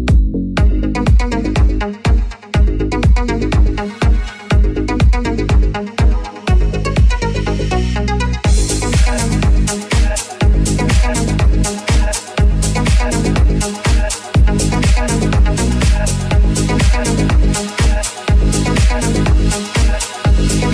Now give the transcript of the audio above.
(no speech)